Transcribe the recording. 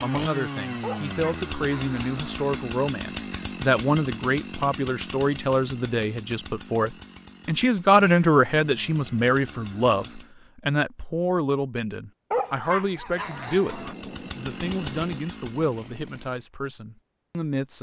Among other things, he felt it praising the new historical romance that one of the great popular storytellers of the day had just put forth. And she has got it into her head that she must marry for love, and that poor little Bindon. I hardly expected to do it. The thing was done against the will of the hypnotized person. The myths